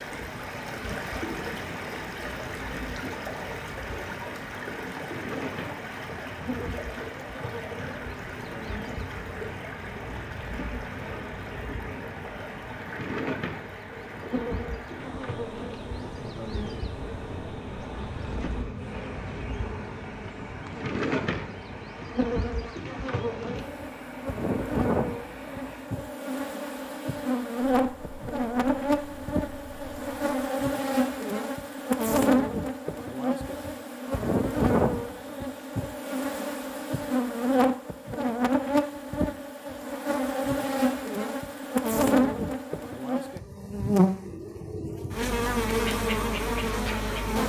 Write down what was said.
(no speech)